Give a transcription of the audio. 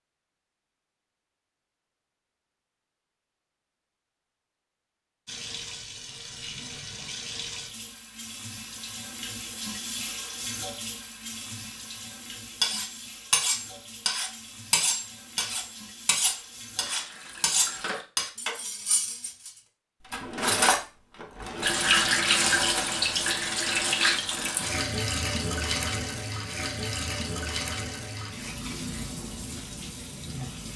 (no speech)